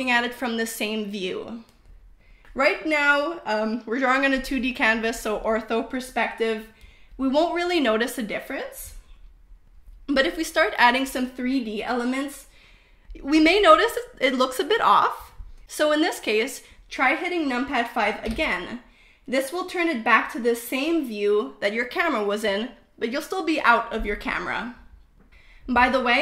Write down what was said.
at it from the same view. Right now, we're drawing on a 2D canvas, so ortho perspective. We won't really notice a difference. But if we start adding some 3D elements, we may notice it looks a bit off. So in this case, try hitting numpad 5 again. This will turn it back to the same view that your camera was in, but you'll still be out of your camera. By the way,